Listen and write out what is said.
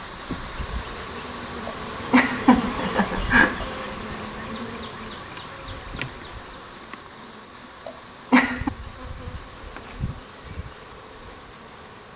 (no speech)